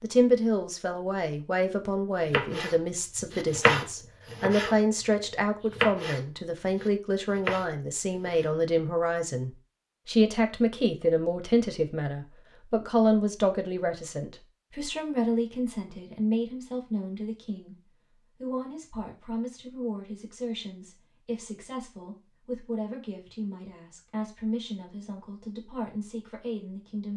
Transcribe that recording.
The timbered hills fell away, wave upon wave, into the mists of the distance, and the plain stretched outward from them to the faintly glittering line the sea made on the dim horizon. She attacked Macheath in a more tentative manner, but Colin was doggedly reticent. Tristram readily consented, and made himself known to the king, who on his part promised to reward his exertions, if successful, with whatever gift he might ask, as permission of his uncle to depart and seek for aid in the kingdom